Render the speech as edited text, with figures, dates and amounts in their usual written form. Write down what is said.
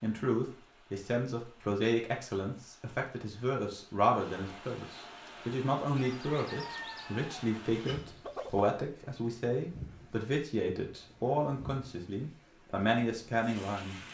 In truth, his sense of prosaic excellence affected his verse rather than his prose, which is not only fervid, richly figured, poetic as we say, but vitiated, all unconsciously, by many a scanning rhyme.